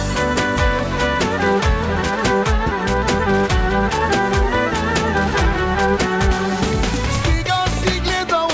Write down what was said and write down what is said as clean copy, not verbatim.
(no speech)